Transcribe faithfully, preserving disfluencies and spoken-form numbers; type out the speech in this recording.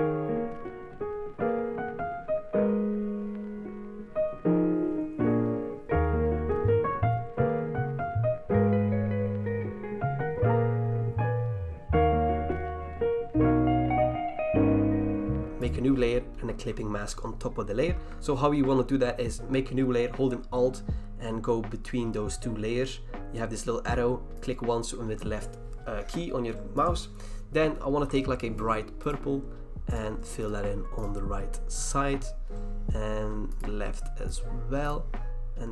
Make a new layer and a clipping mask on top of the layer. So how you want to do that is make a new layer, holding Alt and go between those two layers. You have this little arrow, click once with the left uh, key on your mouse. Then I want to take like a bright purple and fill that in on the right side and left as well.